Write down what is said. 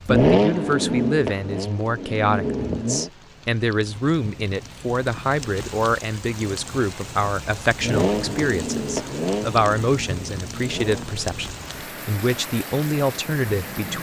But the universe we live in is more chaotic than this, and there is room in it for the hybrid or ambiguous group of our affectional experiences, of our emotions and appreciative perception, in which the only alternative between